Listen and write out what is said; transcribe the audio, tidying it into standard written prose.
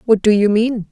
What do you mean?